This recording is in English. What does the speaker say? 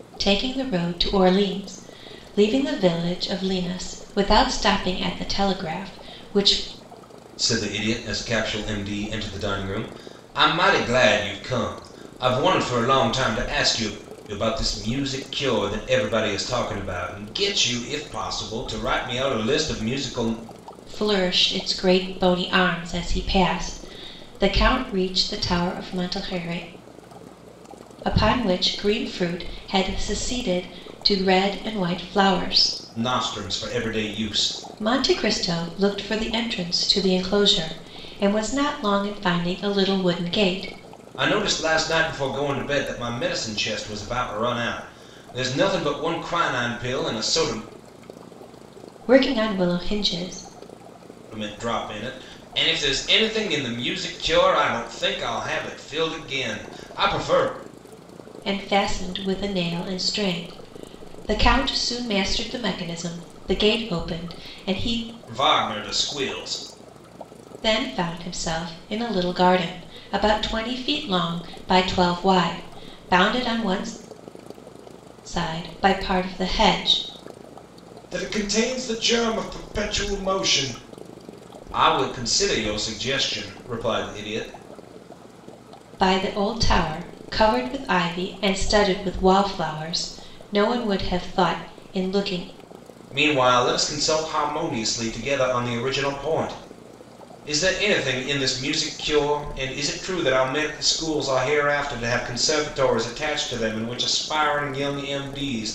taking the road to Orleans, leaving the village of Linas without stopping at the telegraph, which... said the idiot as the capsule MD entered the dining room. I'm mighty glad you've come. I've wanted for a long time to ask you about this music cure that everybody is talking about, and get you, if possible, to write me out a list of musical... flourished its great bony arms as he passed. The Count reached the tower of Montelhere, upon which green fruit had succeeded to red and white flowers. Nostrums for everyday use. Monte Cristo looked for the entrance to the enclosure, and was not long in finding a little wooden gate. I noticed last night before going to bed that my medicine chest was about to run out. There's nothing but one quinine pill and a soda... working on willow hinges. Drop in it. And if there's anything in the music cure, I don't think I'll have it filled again. I prefer... and fastened with a nail and string. The Count soon mastered the mechanism. The gate opened, and he... Wagner the squeals. Then found himself in a little garden, about 20 feet long by 12 wide, bounded on one side by part of the hedge. That it contains the germ of perpetual motion. I will consider your suggestion, replied the idiot. By the old tower, covered with ivy and studded with wallflowers, no one would have thought in looking. Meanwhile, let us consult harmoniously together on the original point. Is there anything in this music cure, and is it true that our medical schools are hereafter to have conservatories attached to them in which aspiring young MDs